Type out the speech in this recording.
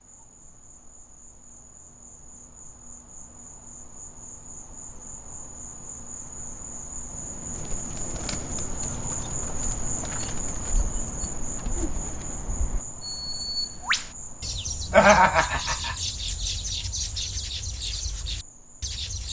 Ha ha ha ha!